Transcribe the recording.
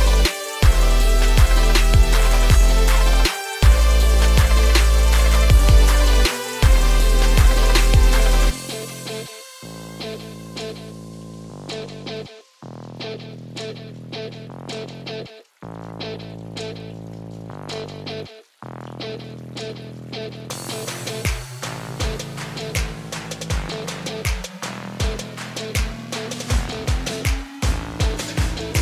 (no speech)